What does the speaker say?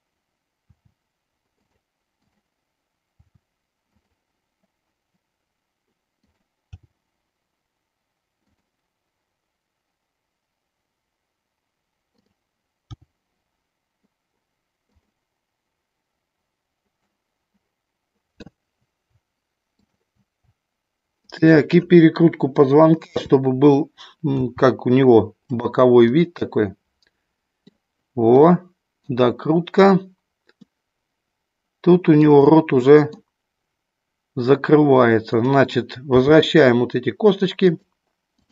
Так, и перекрутку позвонка, чтобы был, как у него, боковой вид такой. О, докрутка. Тут у него рот уже закрывается. Значит, возвращаем вот эти косточки.